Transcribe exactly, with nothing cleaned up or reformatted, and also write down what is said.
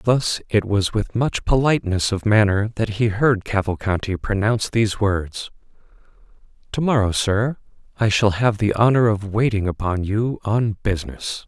Thus it was with much politeness of manner that he heard Cavalcanti pronounce these words. "Tomorrow, sir, I shall have the honor of waiting upon you on business."